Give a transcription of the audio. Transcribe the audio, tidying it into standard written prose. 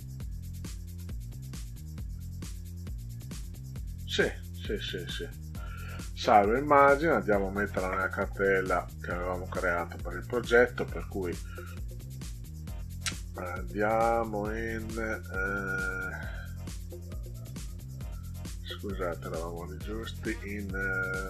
Sì. Salvo immagine, andiamo a metterla nella cartella che avevamo creato per il progetto, per cui andiamo in scusate, eravamo giusti in